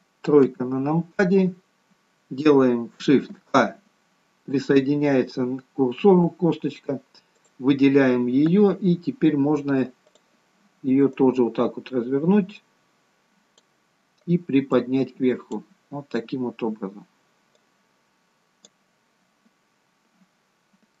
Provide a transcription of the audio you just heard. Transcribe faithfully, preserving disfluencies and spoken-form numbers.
тройка на нампаде, делаем Shift-K, присоединяется к курсору косточка, выделяем ее, и теперь можно ее тоже вот так вот развернуть и приподнять кверху, вот таким вот образом.